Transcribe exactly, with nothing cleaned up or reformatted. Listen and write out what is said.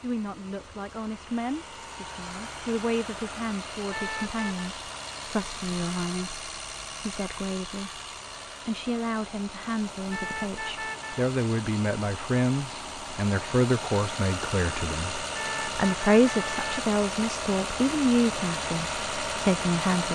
Do we not look like honest men? He smiled, with a wave of his hand toward his companions. Trust me, Your Highness, he said gravely, and she allowed him to hand her into the coach. There they would be met by friends, and their further course made clear to them. And the praise of such a girl as Miss Thorpe even you, Catherine, taking her hand to